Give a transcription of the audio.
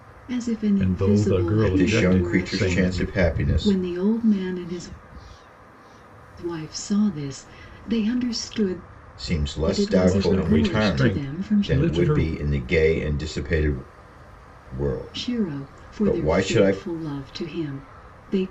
As if an invisible at this young creature's chance of happiness. When the old man and his wife saw this, they understood. Seems less doubtful in retirement than it would be in the gay and dissipated world. Shiro, for their faithful love to him, they